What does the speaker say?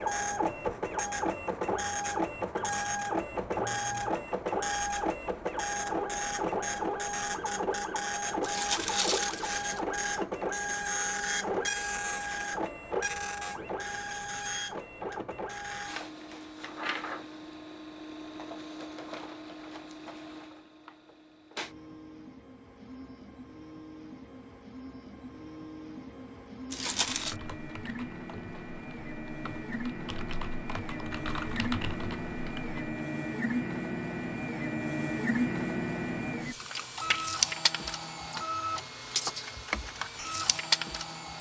(no speech)